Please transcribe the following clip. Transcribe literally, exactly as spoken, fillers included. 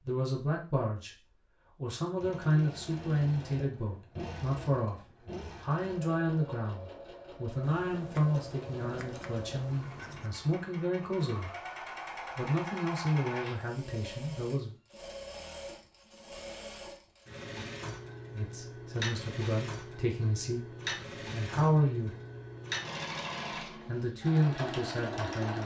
There was a black barge, or some other kind of superannuated boat, not far off, high and dry on the ground, with an iron funnel sticking out of it for a chimney, and smoking very cosily, but nothing else in the way of a habitation that was... "It's," said Mister Peabody, taking a seat. "And how are you?" And the two young people sat behind him